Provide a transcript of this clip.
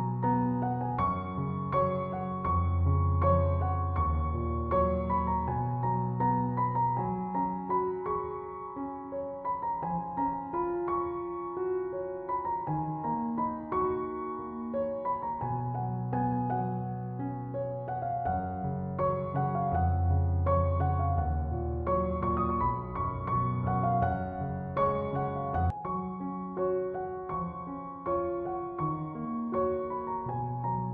(no speech)